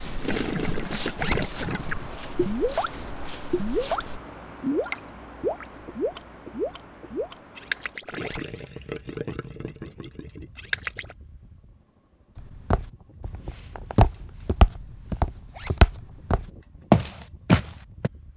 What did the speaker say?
(no speech)